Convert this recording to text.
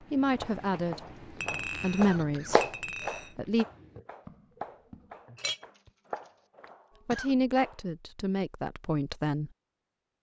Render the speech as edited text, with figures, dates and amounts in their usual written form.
He might have added, and memories, at least, but he neglected to make that point then.